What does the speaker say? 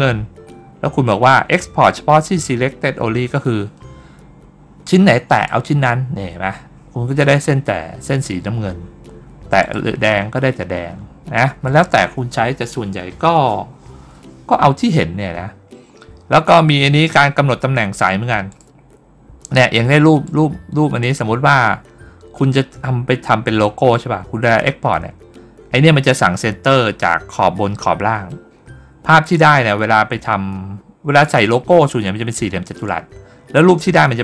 แล้วคุณบอกว่า export เฉพาะที่ selected only ก็คือชิ้นไหนแตะเอาชิ้นนั้นเนี่ยเห็นไหมคุณก็จะได้เส้นแต่เส้นสีน้ำเงินแตะหรือแดงก็ได้แต่แดงนะมันแล้วแต่คุณใช้แต่ส่วนใหญ่ก็เอาที่เห็นเนี่ยนะแล้วก็มีอันนี้การกำหนดตำแหน่งสายเหมือนกันเนี่ยอย่างได้รูปอันนี้สมมุติว่าคุณจะทำเป็นโลโก้ใช่ป่ะคุณได้ export เนี่ยไอเนี่ยมันจะสั่งเซนเตอร์จากขอบบนขอบล่างภาพที่ได้เนี่ยเวลาใส่โลโก้ส่วนใหญ่มันจะเป็นสี่เหลี่ยมจัตุรัสแล้วรูปที่ได้มันจะ